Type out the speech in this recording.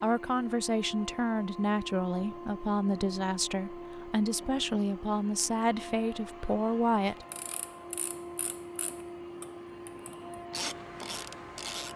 Our conversation turned naturally upon the disaster, and especially upon the sad fate of poor Wyatt.